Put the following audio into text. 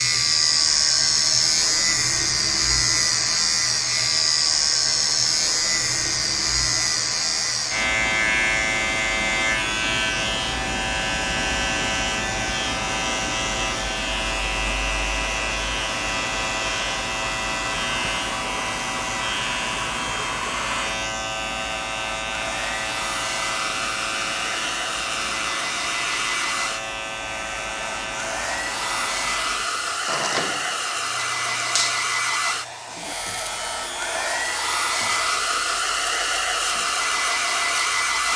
(no speech)